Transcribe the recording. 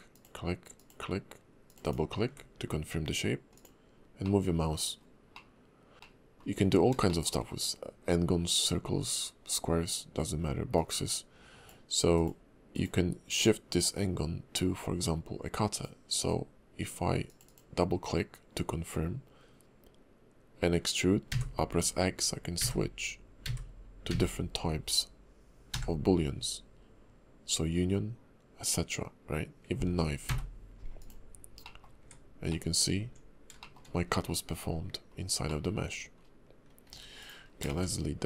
click, click, double click to confirm the shape, and move your mouse. You can do all kinds of stuff with n-gons, circles, squares, doesn't matter, boxes. So you can shift this n-gon to, for example, a kata. So if I double click to confirm and extrude, I press X, I can switch to different types of booleans. So union, etc., right? Even knife. And you can see my cut was performed inside of the mesh. Okay, let's delete that.